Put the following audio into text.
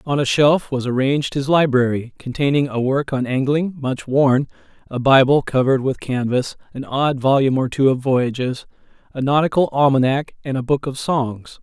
On a shelf was arranged his library, containing a work on angling, much worn, a Bible covered with canvas, an odd volume or two of voyages, a nautical almanac, and a book of songs.